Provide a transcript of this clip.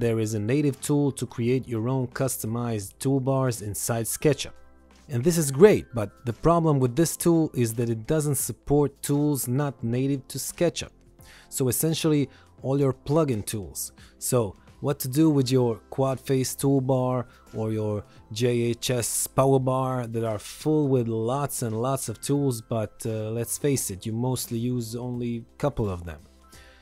there is a native tool to create your own customized toolbars inside SketchUp. And this is great, but the problem with this tool is that it doesn't support tools not native to SketchUp. So essentially all your plugin tools. So what to do with your quad face toolbar or your JHS power bar that are full with lots and lots of tools, but let's face it, you mostly use only a couple of them.